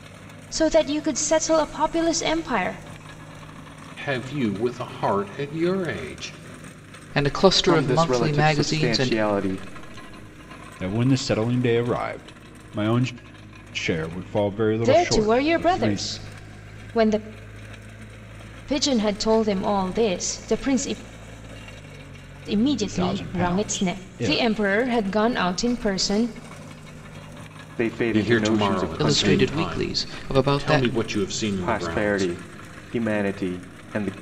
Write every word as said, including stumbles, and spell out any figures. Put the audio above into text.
so that you could settle a populous empire. Have you with a heart at your age? And a cluster of monthly magazines and... that when the settling day arrived, my own share would fall very little short. There too were your brothers. When the pigeon had told him all this, the prince immediately wrung its neck. Yeah. The emperor had gone out in person. They faded here tomorrow. Illustrated weeklies of about Tell that me what you have seen in prosperity, humanity, and the